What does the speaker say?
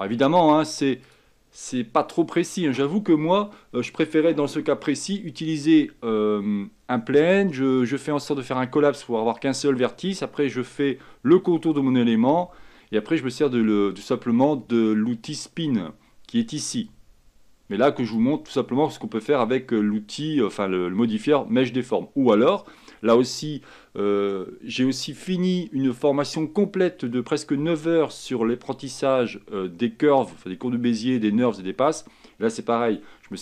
Alors évidemment, hein, c'est pas trop précis. Hein. J'avoue que moi, je préférais dans ce cas précis utiliser un plane. Je fais en sorte de faire un collapse pour avoir qu'un seul vertice. Après, je fais le contour de mon élément. Et après, je me sers tout simplement de l'outil spin qui est ici. Mais là, que je vous montre tout simplement ce qu'on peut faire avec l'outil, enfin le modifieur Mesh Deform. Ou alors, là aussi, j'ai aussi fini une formation complète de presque 9 heures sur l'apprentissage des curves, enfin, des courbes de Bézier, des nerves et des passes. Là, c'est pareil. Je me